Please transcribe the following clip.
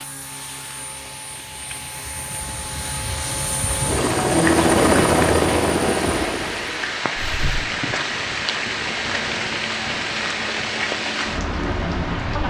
(no speech)